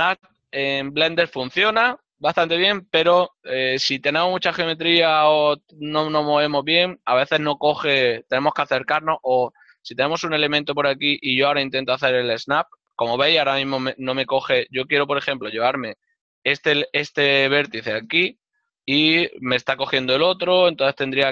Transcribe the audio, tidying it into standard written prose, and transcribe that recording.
en Blender funciona bastante bien, pero si tenemos mucha geometría o no nos movemos bien, a veces no coge, tenemos que acercarnos, o si tenemos un elemento por aquí y yo ahora intento hacer el snap, como veis ahora mismo no me coge. Yo quiero, por ejemplo, llevarme este vértice aquí y me está cogiendo el otro, entonces tendría